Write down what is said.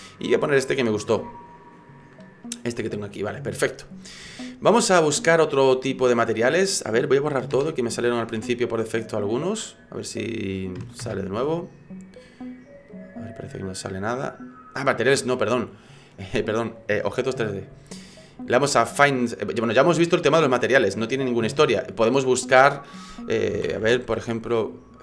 Y voy a poner este que me gustó. Este que tengo aquí, vale, perfecto. Vamos a buscar otro tipo de materiales. A ver, voy a borrar todo, que me salieron al principio por defecto algunos. A ver si sale de nuevo. A ver, parece que no sale nada. Ah, materiales, no, perdón. Objetos 3D. Le vamos a find... Bueno, ya hemos visto el tema de los materiales. No tiene ninguna historia. Podemos buscar... a ver, por ejemplo...